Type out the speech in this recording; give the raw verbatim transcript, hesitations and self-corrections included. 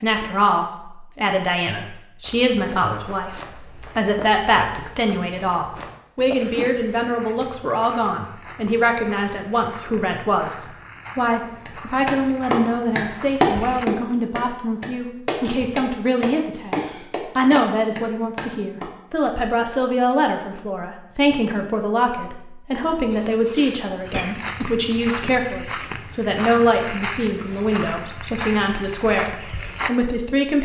And after all," added Diana, "she is my father's wife," as if that fact extenuated all. Wig and beard and venerable looks were all gone, and he recognized at once who Wrent was. "Why, if I could only let him know that I was safe and well and going to Boston with you, in case Sumter really is attacked! I know that is what he wants to hear." Philip had brought Sylvia a letter from Flora, thanking her for the locket, and hoping that they would see each other again, which he used carefully, so that no light could be seen from the window looking on to the square, and with his three companions